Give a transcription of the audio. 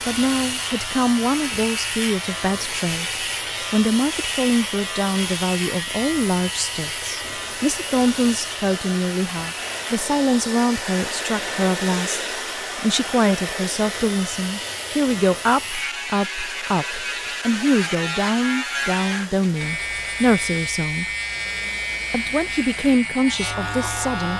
But now had come one of those periods of bad trade, when the market falling brought down the value of all large stocks. Mr. Thornton's fell to nearly half. The silence around her struck her at last, and she quieted herself to listen. Here we go up, up, up, and here we go down, down, down. Nursery song. And when he became conscious of this sudden,